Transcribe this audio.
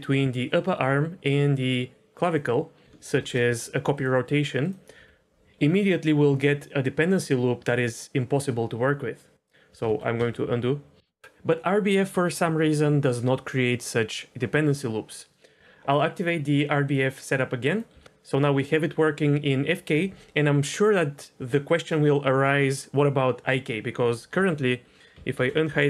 between the upper arm and the clavicle, such as a copy rotation, immediately we'll get a dependency loop that is impossible to work with. So I'm going to undo. But RBF for some reason does not create such dependency loops. I'll activate the RBF setup again. So now we have it working in FK, and I'm sure that the question will arise, what about IK? Because currently, if I unhide